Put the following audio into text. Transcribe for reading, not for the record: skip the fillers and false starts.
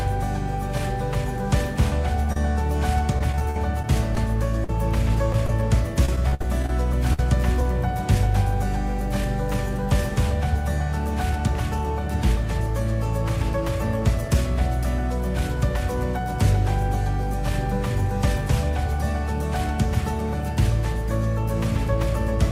(no speech)